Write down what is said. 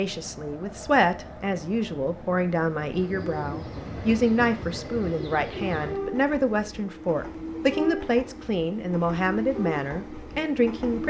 graciously, with sweat, as usual, pouring down my eager brow, using knife or spoon in the right hand, but never the Western fork, licking the plates clean in the Mohammedan manner, and drinking